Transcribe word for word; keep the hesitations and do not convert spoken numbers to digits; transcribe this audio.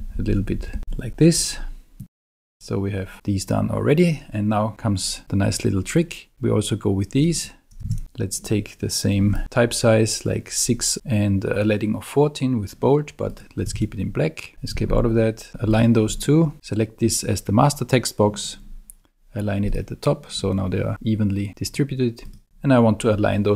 a little bit like this. So we have these done already, and now comes the nice little trick. We also go with these. Let's take the same type size, like six and a leading of fourteen with bold, but let's keep it in black. Escape out of that, align those two, select this as the master text box, align it at the top, so now they are evenly distributed. And I want to align those